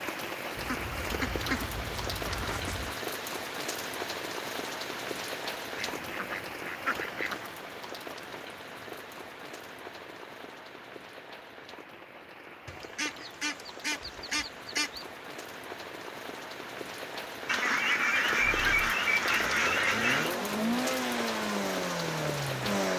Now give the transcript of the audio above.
(no speech)